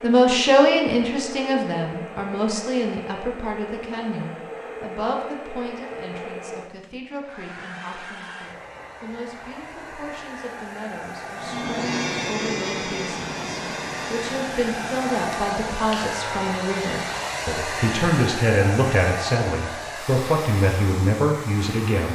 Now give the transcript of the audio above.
The most showy and interesting of them are mostly in the upper part of the canyon, above the point of entrance of Cathedral Creek and Hopkins Creek. The most beautiful portions of the meadows are spread over low basins, which have been filled up by deposits from the river. He turned his head and looked at it sadly, reflecting that he would never use it again.